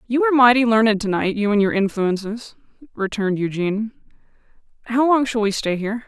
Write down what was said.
You were mighty learned tonight, you and your influences, returned Eugene. How long shall we stay here?